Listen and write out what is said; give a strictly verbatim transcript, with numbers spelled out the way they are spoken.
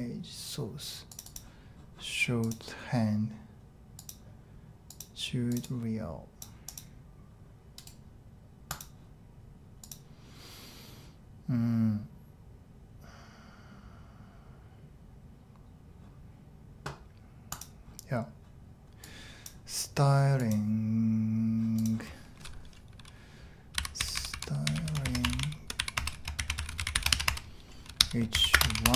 Page source shorthand tutorial. Mm. Yeah. Styling. Styling. H one.